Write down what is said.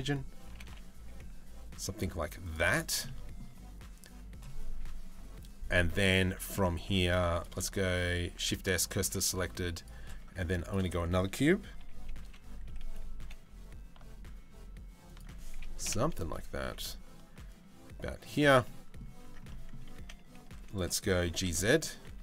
region. Something like that. And then from here, let's go Shift S, cursor selected, and then I'm going to go another cube. Something like that. About here. Let's go GZ.